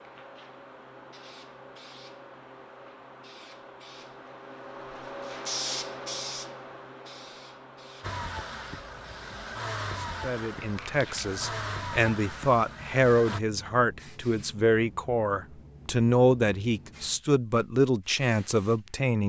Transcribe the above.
Said it in Texas, and the thought harrowed his heart to its very core, to know that he stood but little chance of obtaining